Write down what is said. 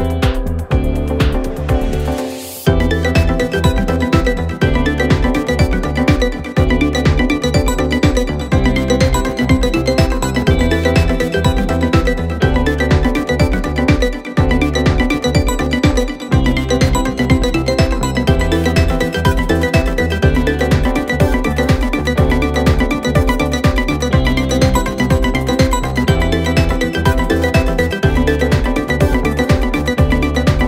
(no speech)